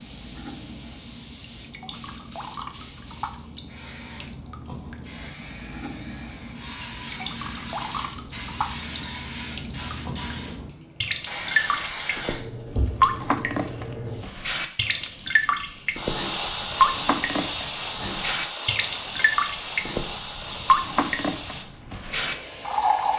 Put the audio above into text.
(no speech)